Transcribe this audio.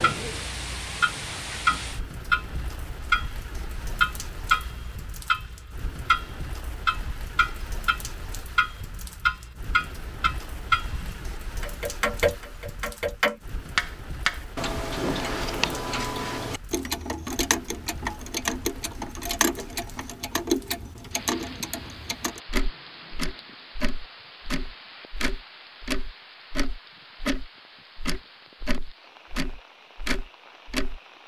(no speech)